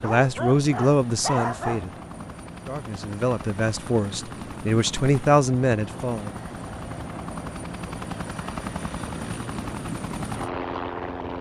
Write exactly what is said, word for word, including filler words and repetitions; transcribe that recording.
The last rosy glow of the sun faded. Darkness enveloped the vast forest, in which twenty thousand men had fallen.